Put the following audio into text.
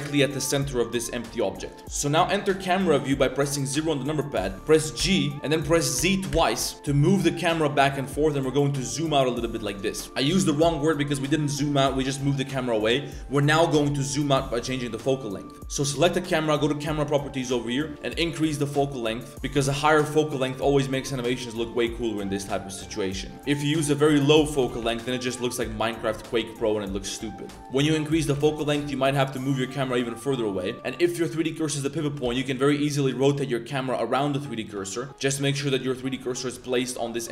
at the center of this empty object. So now enter camera view by pressing 0 on the number pad, press G, and then press Z twice to move the camera back and forth, and we're going to zoom out a little bit like this. I used the wrong word because we didn't zoom out, we just moved the camera away. We're now going to zoom out by changing the focal length. So select the camera, go to camera properties over here, and increase the focal length, because a higher focal length always makes animations look way cooler in this type of situation. If you use a very low focal length, then it just looks like Minecraft Quake Pro and it looks stupid. When you increase the focal length, you might have to move your camera even further away, and if your 3D cursor is the pivot point, you can very easily rotate your camera around the 3D cursor. Just make sure that your 3D cursor is placed on this